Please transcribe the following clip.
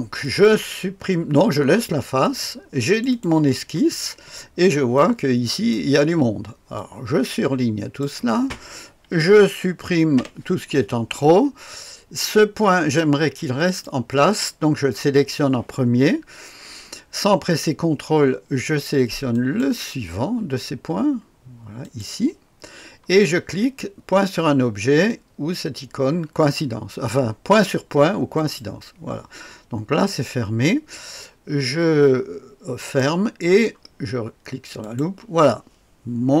Donc je supprime, non, je laisse la face, j'édite mon esquisse et je vois qu'ici il y a du monde. Alors je surligne tout cela, je supprime tout ce qui est en trop. Ce point, j'aimerais qu'il reste en place, donc je le sélectionne en premier. Sans presser CTRL, je sélectionne le suivant de ces points, voilà, ici. Et je clique point sur un objet ou cette icône coïncidence, enfin point sur point ou coïncidence. Voilà. Donc là c'est fermé, je ferme et je clique sur la loupe. Voilà.